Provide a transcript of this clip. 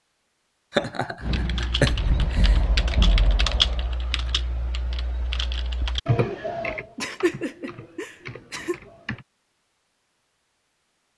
(no speech)